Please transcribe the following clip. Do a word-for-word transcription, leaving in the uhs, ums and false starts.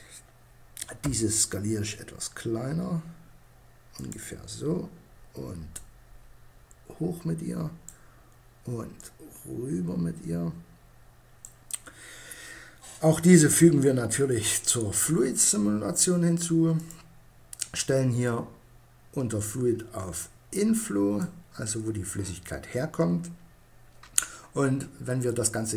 Dieses skaliere ich etwas kleiner, ungefähr so, und hoch mit ihr und rüber mit ihr. Auch diese fügen wir natürlich zur Fluid-Simulation hinzu, stellen hier unter Fluid auf Inflow, also wo die Flüssigkeit herkommt. Und wenn wir das Ganze